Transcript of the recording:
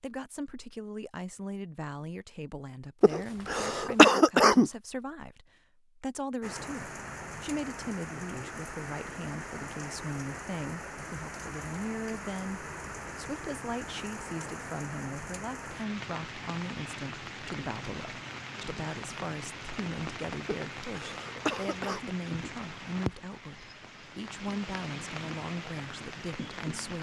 They've got some particularly isolated valley or tableland up there, and their primitive customs have survived. That's all there is to it. She made a timid reach with her right hand for the gay swinging thing. He helped a little nearer, then, swift as light, she seized it from him with her left and dropped on the instant to the bow below. About as far as 3 men together dared push, they had left the main trunk and moved outward, each one balanced on a long branch that dipped and swayed